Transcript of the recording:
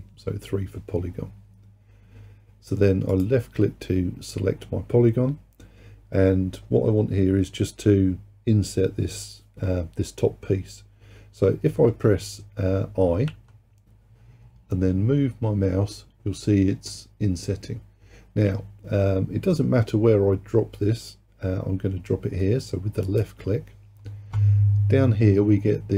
so 3 for polygon. So then I left click to select my polygon, and what I want here is just to insert this this top piece. So if I press I and then move my mouse, you'll see it's insetting. Now it doesn't matter where I drop this, I'm going to drop it here. So with the left click down here we get